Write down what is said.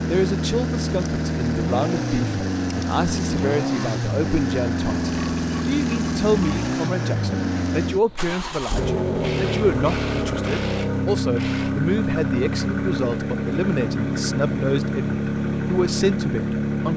There is a chill discomfort in the rounded beef, an icy severity about the open jam tot. Do you mean to tell me, Comrade Jackson, that your appearance belied you, that you were not interested? Also, the move had the excellent result of eliminating the snub-nosed Edward, who was sent to bed, on